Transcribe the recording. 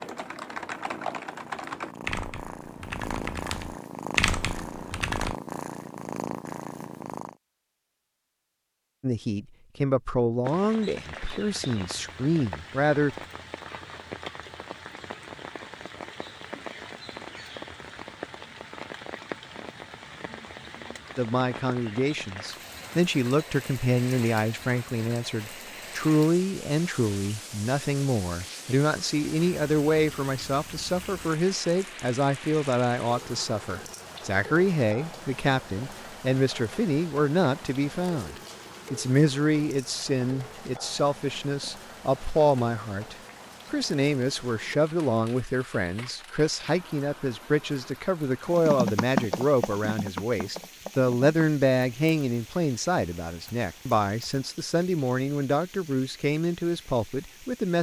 In the heat came a prolonged and piercing scream, rather of my congregations. Then she looked her companion in the eyes frankly and answered, "Truly and truly, nothing more. I do not see any other way for myself to suffer for his sake as I feel that I ought to suffer." Zachary Hay, the captain, and Mr. Finney were not to be found. Its misery, its sin, its selfishness appall my heart. Chris and Amos were shoved along with their friends, Chris hiking up his breeches to cover the coil of the magic rope around his waist, the leathern bag hanging in plain sight about his neck, since the Sunday morning when Dr. Bruce came into his pulpit with the message